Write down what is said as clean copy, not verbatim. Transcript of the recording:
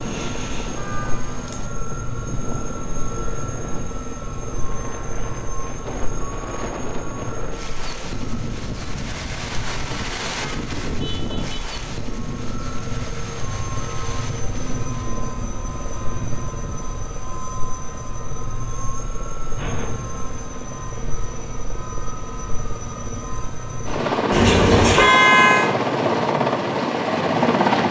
(no speech)